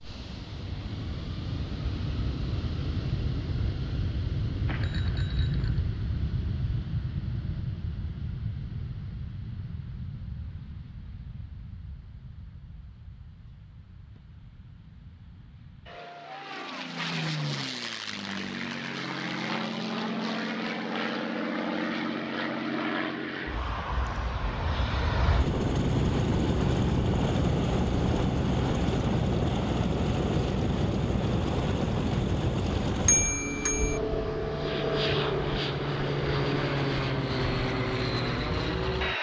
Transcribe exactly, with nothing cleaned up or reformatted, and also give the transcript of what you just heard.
(no speech)